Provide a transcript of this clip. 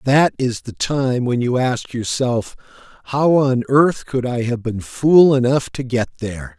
That is the time when you ask yourself, how on earth could I have been fool enough to get there?